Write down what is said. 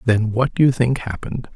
Then what do you think happened?